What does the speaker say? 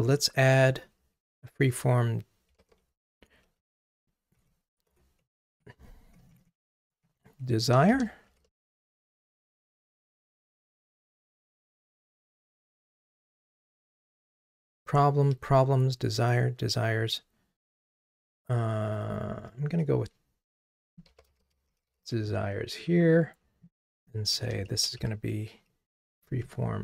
Let's add a freeform desire. Problems, desires. I'm going to go with desires here and say this is going to be freeform